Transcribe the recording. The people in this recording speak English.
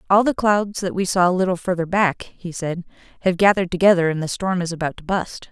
"All the clouds that we saw a little further back," he said, "have gathered together and the storm is about to bust."